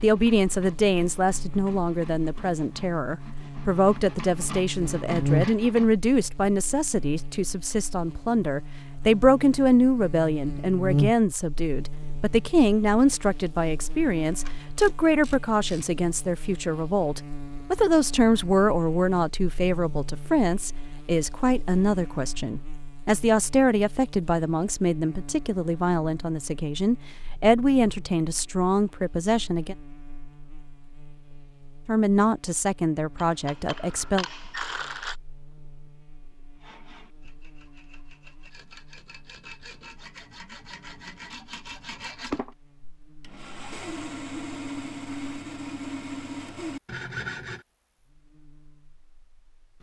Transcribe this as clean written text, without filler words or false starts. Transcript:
The obedience of the Danes lasted no longer than the present terror, provoked at the devastations of Edred and even reduced by necessity to subsist on plunder. They broke into a new rebellion and were again subdued, but the king, now instructed by experience, took greater precautions against their future revolt. Whether those terms were or were not too favorable to France is quite another question. As the austerity affected by the monks made them particularly violent on this occasion, Edwy entertained a strong prepossession against, determined not to second their project of expelling.